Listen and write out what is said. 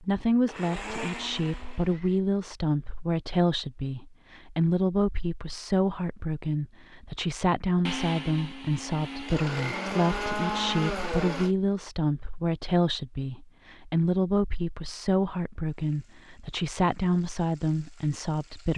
Nothing was left to eat sheep but a wee little stump where a tail should be, and Little Bo Peep was so heartbroken that she sat down beside them and sobbed bitterly. Left to eat sheep but a wee little stump where a tail should be, and Little Bo Peep was so heartbroken that she sat down beside them and sobbed bitterly.